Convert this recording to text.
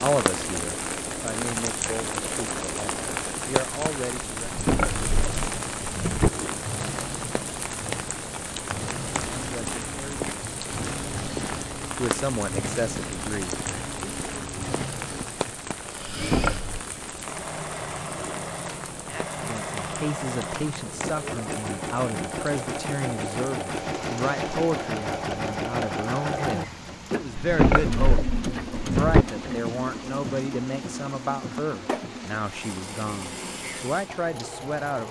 All of us here, if I may make bold to speak for all, we are all ready to recognize to a somewhat excessive degree. Cases of patient suffering came out of the Presbyterian Observer and write poetry after them out of her own head. It was very good poetry. Right that there weren't nobody to make some about her, now she was gone. So I tried to sweat out of